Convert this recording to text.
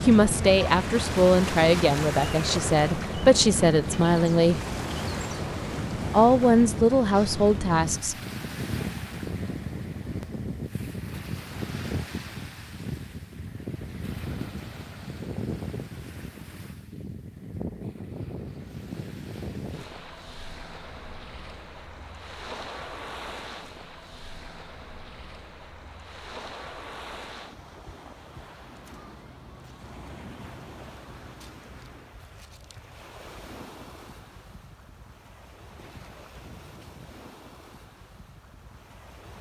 "You must stay after school and try again, Rebecca," she said, but she said it smilingly. All one's little household tasks.